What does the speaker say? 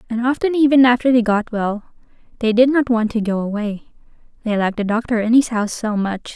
And often even after they got well, they did not want to go away. They liked the doctor and his house so much